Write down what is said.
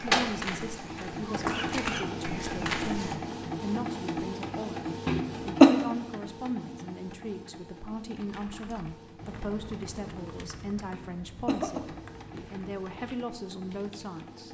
Louise insisted that he was attributable to the state only, and not to the Winter Order, and carried on correspondence and intrigues with the party in Amsterdam, opposed to the stadholder's anti-French policy, and there were heavy losses on both sides.